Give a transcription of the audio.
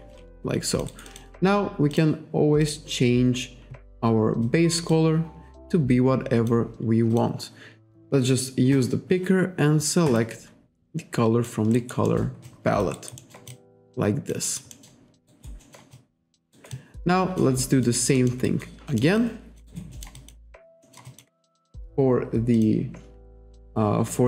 like so. Now we can always change our base color to be whatever we want. Let's just use the picker and select the color from the color palette, like this. Now let's do the same thing again for the